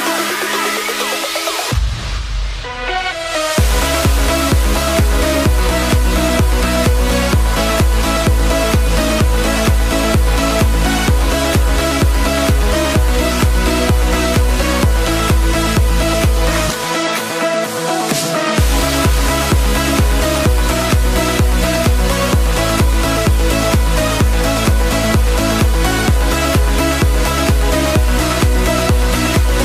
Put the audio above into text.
(no speech)